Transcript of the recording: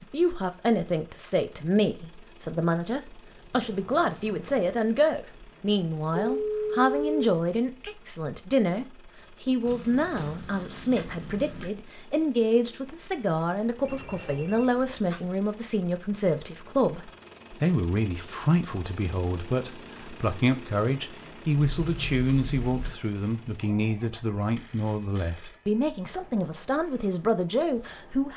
"If you have anything to say to me," said the manager, "I should be glad if you would say it and go." Meanwhile, having enjoyed an excellent dinner, he was now, as Smith had predicted, engaged with a cigar and a cup of coffee in the lower smoking room of the Senior Conservative Club. They were really frightful to behold, but, plucking up courage, he whistled a tune as he walked through them, looking neither to the right nor the left. Be making something of a stand with his brother Joe, who